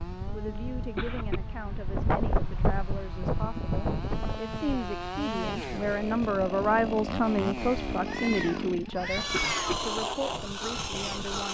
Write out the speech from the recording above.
With a view to giving an account of as many of the travellers as possible, it seems expedient, where a number of arrivals come in close proximity to each other, to report them briefly under one